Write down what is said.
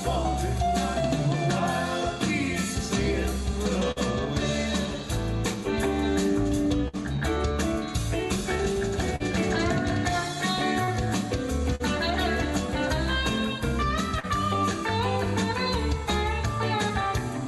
(no speech)